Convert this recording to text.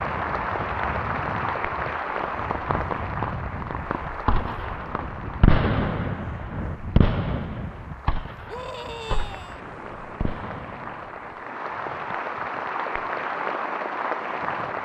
(no speech)